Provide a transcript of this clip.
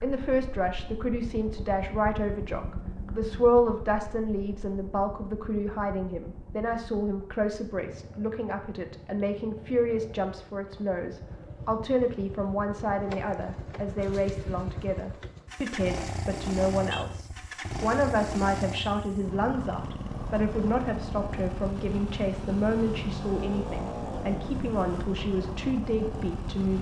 In the first rush, the kudu seemed to dash right over Jock, the swirl of dust and leaves and the bulk of the kudu hiding him. Then I saw him close abreast, looking up at it and making furious jumps for its nose, alternately from one side and the other, as they raced along together. To Ted, but to no one else. One of us might have shouted his lungs out, but it would not have stopped her from giving chase the moment she saw anything, and keeping on till she was too dead beat to move